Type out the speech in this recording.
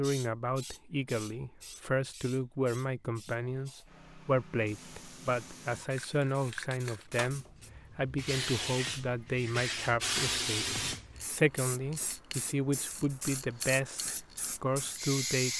peering about eagerly, first to look where my companions were placed, but as I saw no sign of them, I began to hope that they might have escaped. Secondly, to see which would be the best course to take